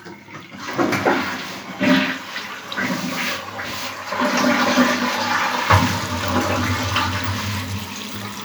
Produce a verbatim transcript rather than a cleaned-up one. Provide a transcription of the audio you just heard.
(no speech)